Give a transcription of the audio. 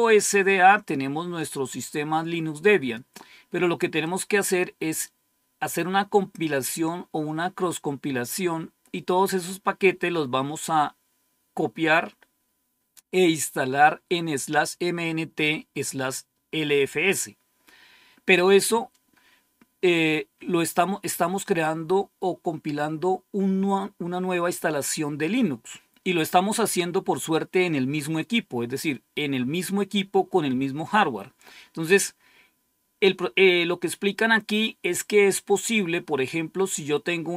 SDA tenemos nuestro sistema Linux Debian, pero lo que tenemos que hacer es hacer una compilación o una cross compilación y todos esos paquetes los vamos a copiar e instalar en /mnt/lfs. Pero eso estamos creando o compilando una nueva instalación de Linux. Y lo estamos haciendo por suerte en el mismo equipo, es decir, en el mismo equipo con el mismo hardware. Entonces, lo que explican aquí es que es posible, por ejemplo, si yo tengo